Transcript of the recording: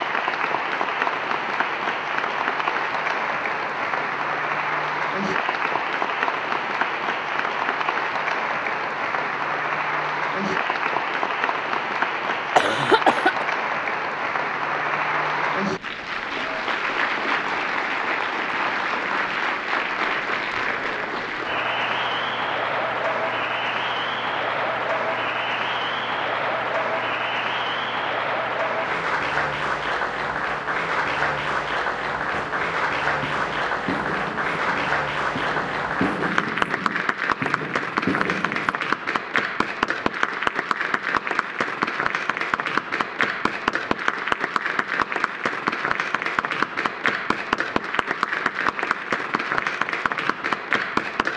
(no speech)